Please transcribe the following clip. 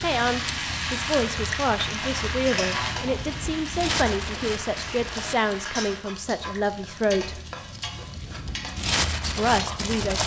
Hey, his voice was harsh and disagreeable, and it did seem so funny to hear such dreadful sounds coming from such a lovely throat. For us to lose our